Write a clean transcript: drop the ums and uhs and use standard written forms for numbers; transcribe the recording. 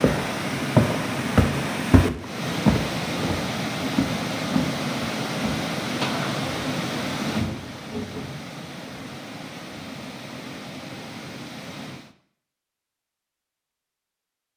(no speech)